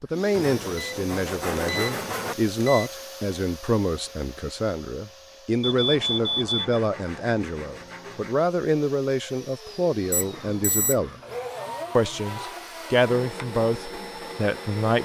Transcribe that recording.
But the main interest in Measure for Measure is not, as in Promos and Cassandra, in the relation of Isabella and Angelo, but rather in the relation of Claudio and Isabella. Questions gathering from both that the night